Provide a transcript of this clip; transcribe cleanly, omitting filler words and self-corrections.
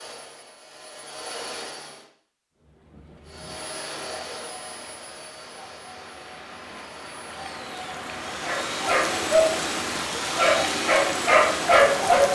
(no speech)